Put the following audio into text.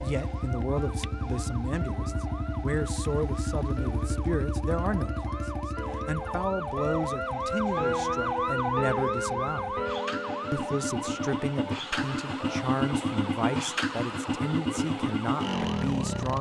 Yet, in the world of the somnambulists, where soar the sublimated spirits, there are no classes, and foul blows are continually struck and never disallowed. Ruthless its stripping of the painted charms from vice, that its tendency cannot be strong.